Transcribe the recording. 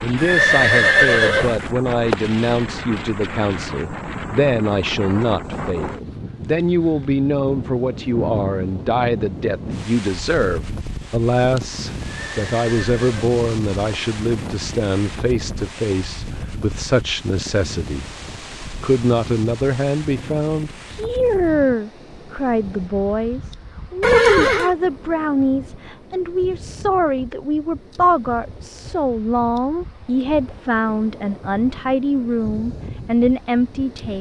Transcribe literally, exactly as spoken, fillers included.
In this I have failed, but when I denounce you to the council, then I shall not fail. Then you will be known for what you are and die the death you deserve. Alas, that I was ever born, that I should live to stand face to face with such necessity. Could not another hand be found? Here, cried the boys. We are the brownies, and we are sorry that we were boggarts so long. He had found an untidy room and an empty table.